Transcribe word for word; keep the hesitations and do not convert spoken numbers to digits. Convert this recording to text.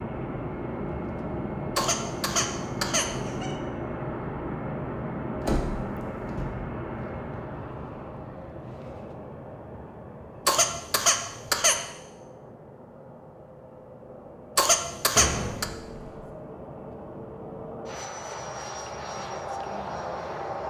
(no speech)